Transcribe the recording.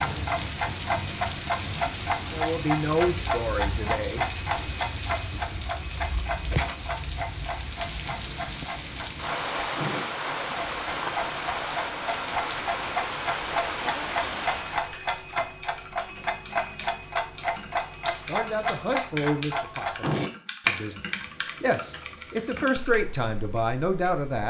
There will be no story today. Started out to hunt for old Mr. Possum. Business. Yes, it's a first-rate time to buy, no doubt of that.